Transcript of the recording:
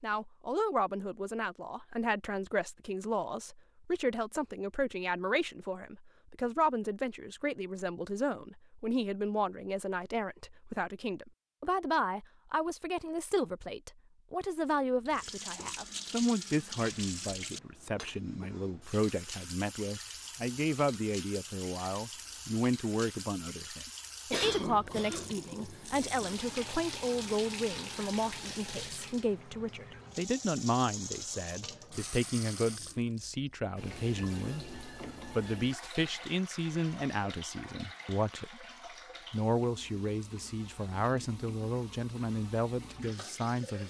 Now, although Robin Hood was an outlaw and had transgressed the king's laws, Richard held something approaching admiration for him, because Robin's adventures greatly resembled his own, when he had been wandering as a knight-errant, without a kingdom. By the by, I was forgetting the silver plate. What is the value of that which I have? Somewhat disheartened by the reception my little project had met with, I gave up the idea for a while, and went to work upon other things. At 8 o'clock the next evening, Aunt Ellen took a quaint old gold ring from a moth-eaten case and gave it to Richard. They did not mind, they said, his taking a good clean sea trout occasionally, but the beast fished in season and out of season. Watch it. Nor will she raise the siege for hours until the little gentleman in velvet gives signs of his